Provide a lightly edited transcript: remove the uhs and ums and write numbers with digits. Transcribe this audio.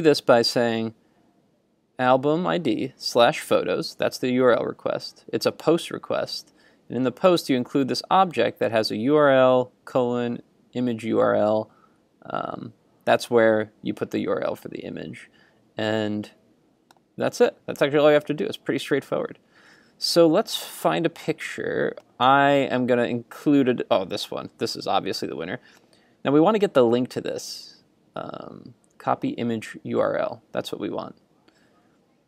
this by saying album ID /photos, that's the URL request. It's a post request. And in the post you include this object that has a URL, image URL. That's where you put the URL for the image. And that's it. That's actually all you have to do. It's pretty straightforward. So let's find a picture. I am going to include, this one. This is obviously the winner. Now we want to get the link to this. Copy image URL. That's what we want.